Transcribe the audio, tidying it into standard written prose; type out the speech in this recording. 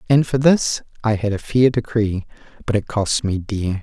And for this I had a fair decree, but it cost me dear.